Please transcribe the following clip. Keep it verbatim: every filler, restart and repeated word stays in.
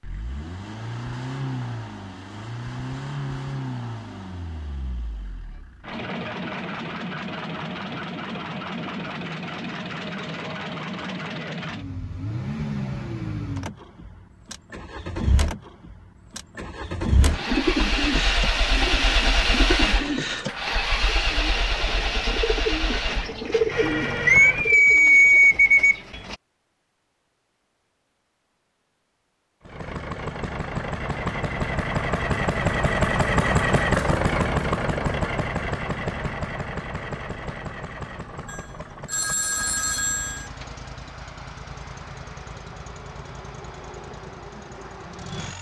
(no speech)